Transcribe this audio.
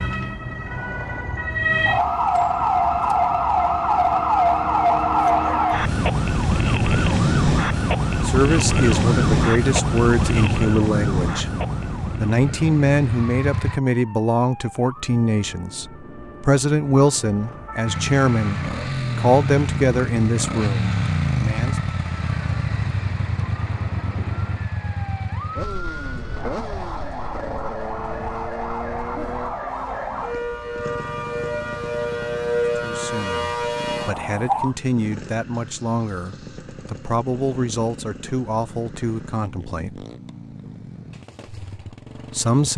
Service is one of the greatest words in human language. The 19 men who made up the committee belonged to 14 nations. President Wilson, as chairman, called them together in this room. Too soon. But had it continued that much longer, the probable results are too awful to contemplate. Some say